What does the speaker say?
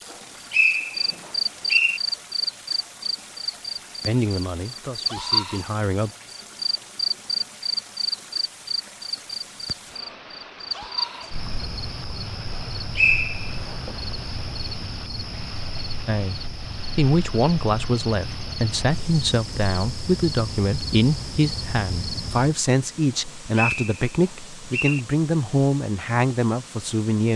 Spending the money thus received in hiring others. A. In which one glass was left, and sat himself down with the document in his hand. 5 cents each, and after the picnic, we can bring them home and hang them up for souvenirs.